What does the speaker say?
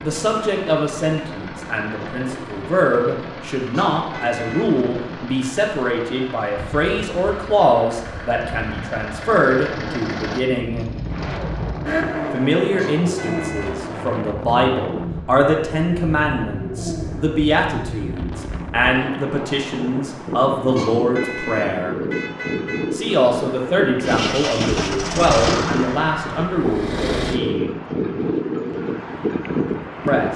The subject of a sentence and the principal verb should not, as a rule, be separated by a phrase or clause that can be transferred to the beginning. Familiar instances from the Bible are the Ten Commandments, the Beatitudes, and the petitions of the Lord's Prayer. See also the third example under Rule 12 and the last under Rule 13. Press.